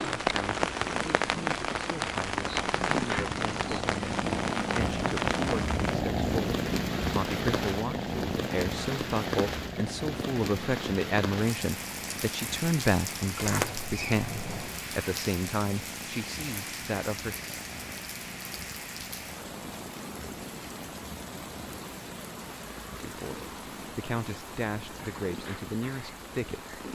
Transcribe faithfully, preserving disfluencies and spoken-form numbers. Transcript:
Monte Cristo watched her with an air so thoughtful and so full of affectionate admiration that she turned back and grasped his hand. At the same time, she seized that of her sister. The Countess dashed the grapes into the nearest thicket